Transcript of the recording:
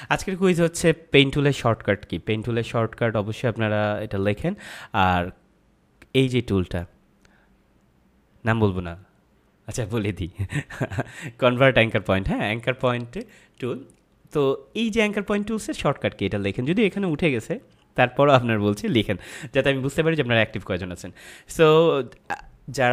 আজকের কুইজ হচ্ছে পেইন টুলের শর্টকাট কি। পেইন টুলের শর্টকাট অবশ্যই আপনারা এটা লেখেন। আর এই যে টুলটা, নাম বলবো না, আচ্ছা বলে দিই, কনভার্ট অ্যাঙ্কার পয়েন্ট। হ্যাঁ, অ্যাঙ্কার পয়েন্টে টুল। তো এই যে অ্যাঙ্কার পয়েন্ট টুলসের শর্টকাট কি এটা লেখেন। যদি এখানে উঠে গেছে তারপরও আপনার বলছি লিখেন, যাতে আমি বুঝতে পারি যে আপনারা অ্যাক্টিভ কয়জন আছেন। সো যারা